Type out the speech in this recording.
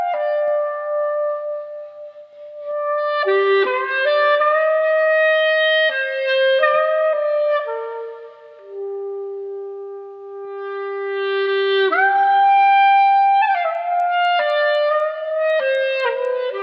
(no speech)